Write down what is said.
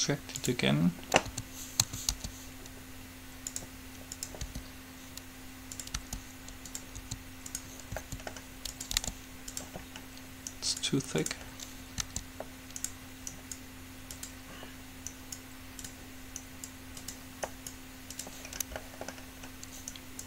Extract it again. It's too thick.